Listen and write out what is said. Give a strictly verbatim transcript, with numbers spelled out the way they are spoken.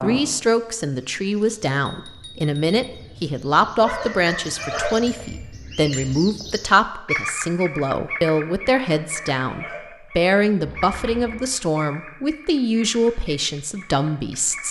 Three strokes and the tree was down. In a minute, he had lopped off the branches for twenty feet, then removed the top with a single blow, still with their heads down, bearing the buffeting of the storm with the usual patience of dumb beasts.